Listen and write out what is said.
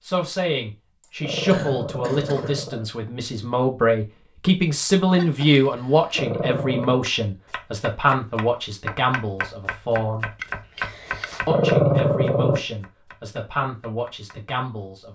So saying, she shuffled to a little distance with Mrs. Mowbray, keeping Sybil in view and watching every motion, as the panther watches the gambols of a fawn.